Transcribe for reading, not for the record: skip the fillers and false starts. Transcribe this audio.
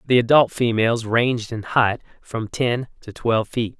The adult females ranged in height from 10 to 12 feet.